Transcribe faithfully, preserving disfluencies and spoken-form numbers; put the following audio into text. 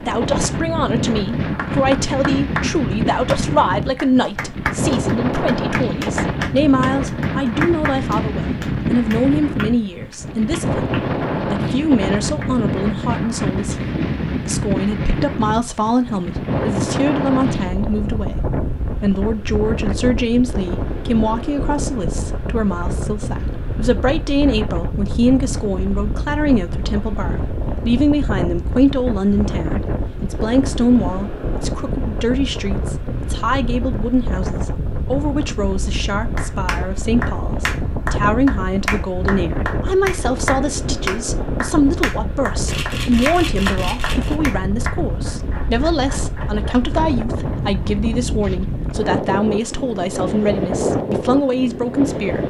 Thou dost bring honour to me, for I tell thee truly thou dost ride like a knight, seasoned in twenty tourneys. Nay, Myles, I do know thy father well, and have known him for many years, and this of him, that few men are so honourable in heart and soul as he. Gascoyne had picked up Myles' fallen helmet as the Sieur de la Montaigne moved away, and Lord George and Sir James Lee came walking across the lists to where Myles still sat. It was a bright day in April when he and Gascoyne rode clattering out through Temple Bar, leaving behind them quaint old London town, its blank stone wall, its crooked, dirty streets, its high-gabled wooden houses, over which rose the sharp spire of Saint Paul's, towering high into the golden air. I myself saw the stitches of some little what burst, and warned him thereof before we ran this course. Nevertheless, on account of thy youth, I give thee this warning, so that thou mayest hold thyself in readiness. He flung away his broken spear,